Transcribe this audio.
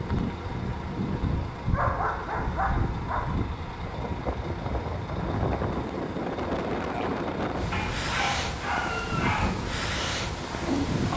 (no speech)